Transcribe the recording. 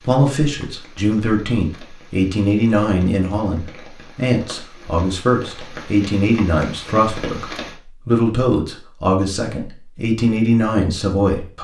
Paul Fischels, June 13, 1889 in Holland. Ants, August 1st, 1889 Strasbourg. Little Toads, August 2nd, 1889 Savoy.